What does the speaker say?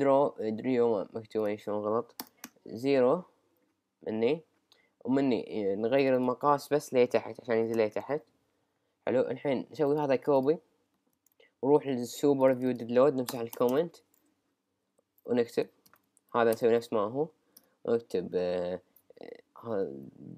درو مكتوبة شلون غلط 0 مني، ومني نغير المقاس بس لتحت عشان ينزل لتحت. حلو، الحين نسوي هذا كوبي، نروح للسوبر فيو ديفلود، نمسح الكومنت ونكتب هذا، نسوي نفس ما هو، نكتب